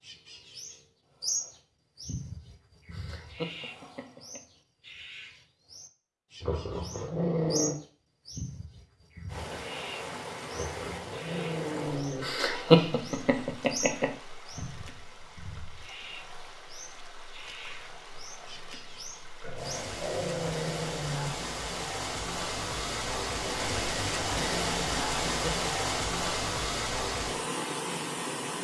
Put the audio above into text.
(no speech)